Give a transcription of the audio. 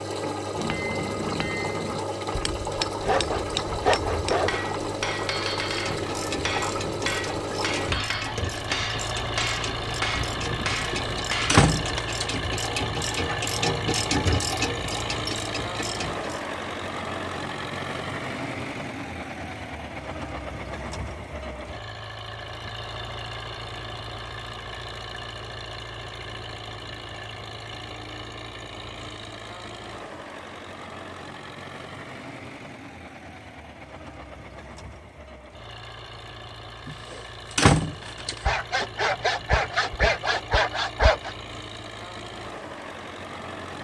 (no speech)